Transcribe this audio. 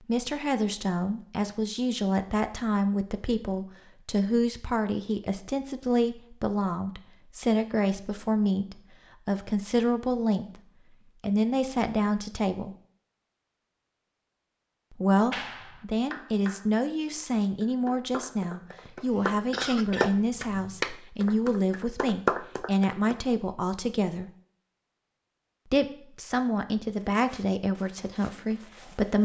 Mr. Heatherstone, as was usual at that time with the people to whose party he ostensibly belonged, said a grace before meat, of considerable length, and then they sat down to table. "Well, then, it is no use saying any more just now. You will have a chamber in this house, and you will live with me, and at my table altogether." "Dipped somewhat into the bag to day, Edward," said Humphrey; "but the